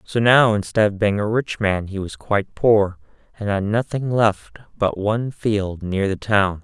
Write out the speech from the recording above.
So now, instead of being a rich man, he was quite poor, and had nothing left but one field near the town.